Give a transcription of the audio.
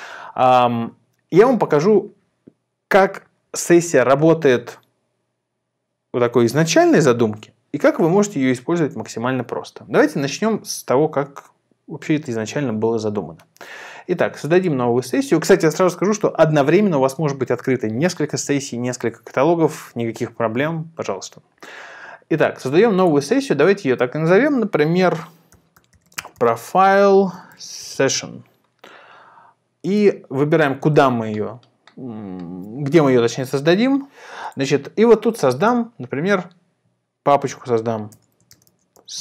Я вам покажу, как сессия работает в такой изначальной задумке и как вы можете ее использовать максимально просто. Давайте начнем с того, как вообще это изначально было задумано. Итак, создадим новую сессию. Кстати, я сразу скажу, что одновременно у вас может быть открыто несколько сессий, несколько каталогов, никаких проблем, пожалуйста. Итак, создаем новую сессию, давайте ее так и назовем, например, Profile Session. И выбираем, где мы ее точнее создадим. Значит, и вот тут создам, например, папочку создам